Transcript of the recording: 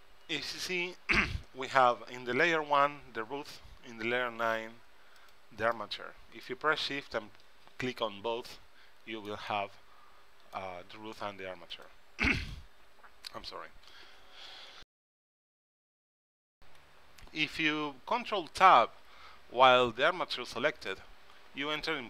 As you see, we have in the layer 1 the root, in the layer 9 the armature. If you press shift and click on both, you will have the root and the armature. I'm sorry. If you Control Tab while the armature is selected, you enter in